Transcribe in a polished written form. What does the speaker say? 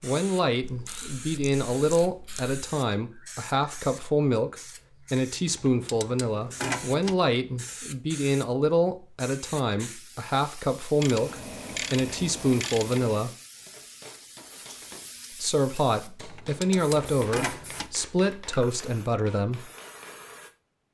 When light, beat in a little at a time, a half cupful milk and a teaspoonful vanilla. When light, beat in a little at a time, a half cupful milk and a teaspoonful vanilla. Serve hot. If any are left over, split, toast, and butter them.